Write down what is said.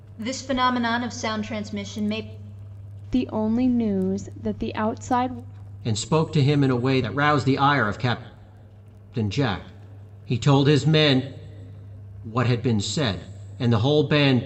This phenomenon of sound transmission may the only news that the outside and spoke to him in a way that roused the ire of Captain Jack. He told his men what had been said, and the whole band